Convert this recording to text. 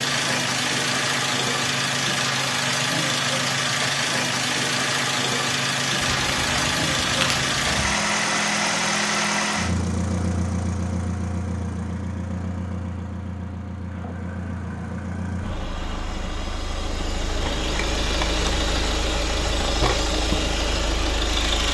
(no speech)